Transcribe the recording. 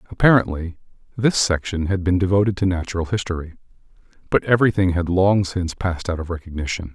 Apparently, this section had been devoted to natural history, but everything had long since passed out of recognition.